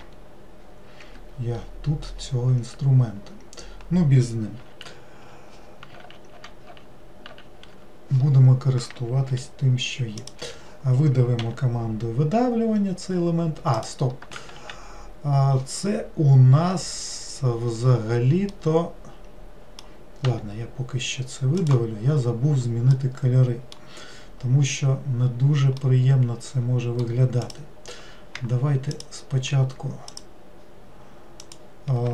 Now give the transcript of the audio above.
Я тут цього інструмента. Ну, без з ним. Будемо користуватись тим, що є. Видавимо командою видавлювання цей елемент. Стоп. Це у нас взагалі-то... Ладно, я поки що це видавлю. Я забув змінити кольори. Тому що не дуже приємно це може виглядати. Давайте спочатку